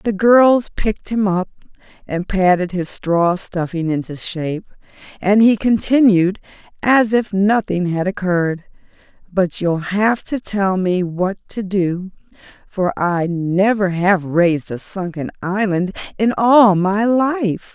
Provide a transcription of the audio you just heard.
The girls picked him up and patted his straw stuffing into shape, and he continued as if nothing had occurred. "But you'll have to tell me what to do, for I never have raised a sunken island in all my life."